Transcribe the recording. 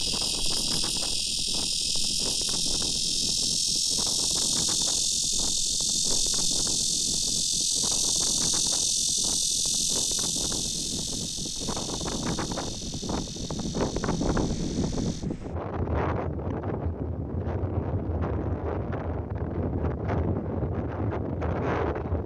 (no speech)